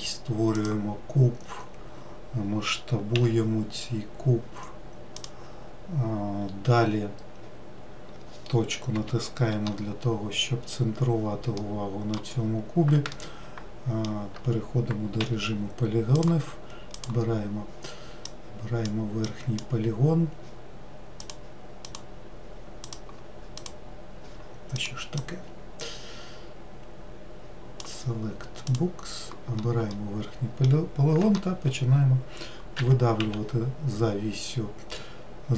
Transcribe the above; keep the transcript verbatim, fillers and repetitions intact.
Створюємо куб, масштабуємо цей куб. Далі точку натискаємо для того, щоб центрувати увагу на цьому кубі. Переходимо до режиму полігонів, обираємо, обираємо верхній полігон. А що ж таке? Select Box, обираємо верхній полігон та починаємо видавлювати за вісю